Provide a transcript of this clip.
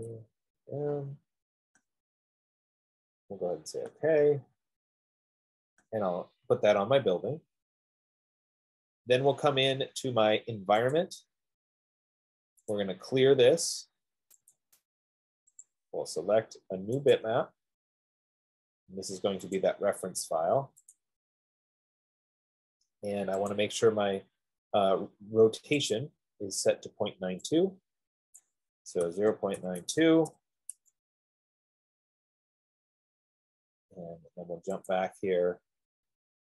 We'll go ahead and say okay. And I'll put that on my building. Then we'll come in to my environment. We're going to clear this. We'll select a new bitmap. And this is going to be that reference file. And I want to make sure my rotation is set to 0.92. So 0.92. And then we'll jump back here